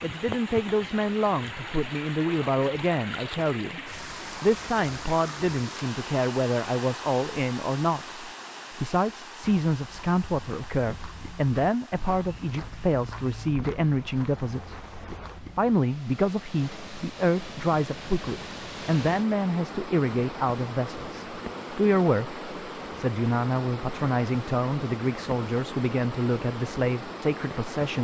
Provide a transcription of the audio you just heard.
It didn't take those men long to put me in the wheelbarrow again, I tell you. This time Pod didn't seem to care whether I was all in or not. Besides, seasons of scant water occur, and then a part of Egypt fails to receive the enriching deposits. Finally, because of heat, the earth dries up quickly, and then man has to irrigate out of vessels. "To your work," said Eunana with a patronizing tone to the Greek soldiers who began to look at the slave sacred possession